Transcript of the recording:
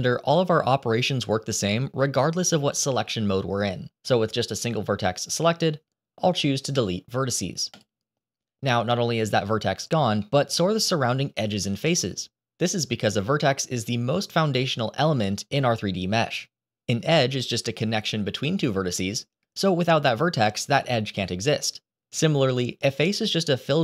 all of our operations work the same regardless of what selection mode we're in. So with just a single vertex selected, I'll choose to delete vertices. Now, not only is that vertex gone, but so are the surrounding edges and faces. This is because a vertex is the most foundational element in our 3D mesh. An edge is just a connection between two vertices, so without that vertex, that edge can't exist. Similarly, a face is just a fill